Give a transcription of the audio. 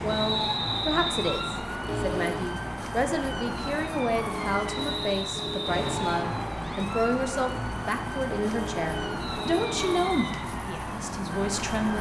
Well, perhaps it is, said Maggie, resolutely peering away the clouds from her face with a bright smile and throwing herself backward in her chair. Don't you know, he asked, his voice trembling